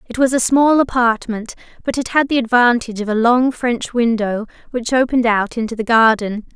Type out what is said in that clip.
It was a small apartment, but it had the advantage of a long French window which opened out into the garden.